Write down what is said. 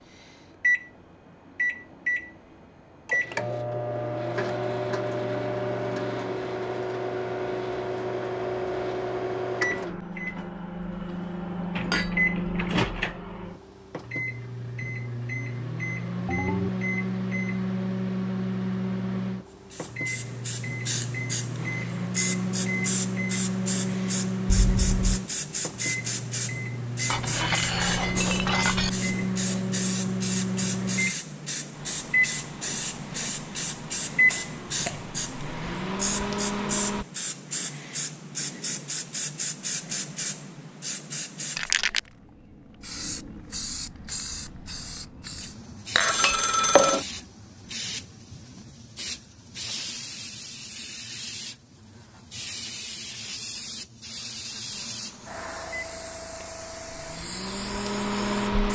(no speech)